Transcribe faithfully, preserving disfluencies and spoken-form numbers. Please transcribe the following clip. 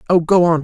Oh, go on.